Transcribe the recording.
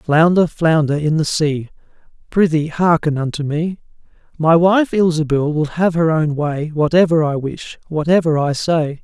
Flounder, flounder in the sea, prithee hearken unto me. My wife Ilsebil will have her own way, whatever I wish, whatever I say.